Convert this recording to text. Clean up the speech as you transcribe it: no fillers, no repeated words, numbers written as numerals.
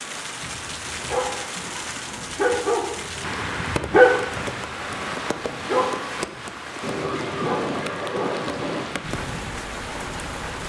(no speech)